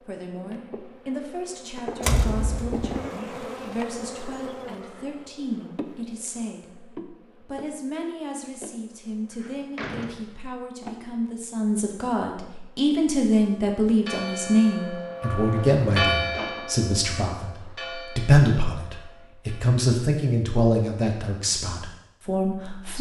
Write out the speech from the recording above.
Furthermore, in the first chapter of the Gospel of John, verses 12 and 13, it is said, "But as many as received him, to them gave he power to become the sons of God, even to them that believed on his name." "And what we get, my dear," said Mr. Prophet, "depend upon it. It comes of thinking and dwelling on that dark spot."